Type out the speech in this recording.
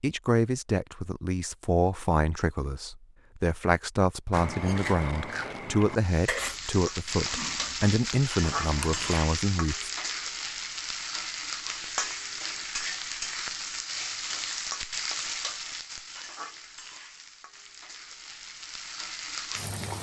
Each grave is decked with at least 4 fine tricolors. There are flagstaffs planted in the ground, 2 at the head, 2 at the foot, and an infinite number of flowers in wreaths.